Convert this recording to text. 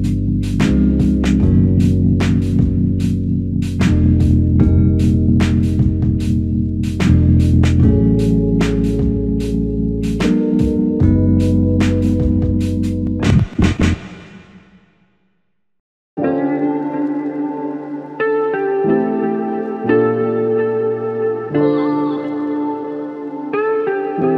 (no speech)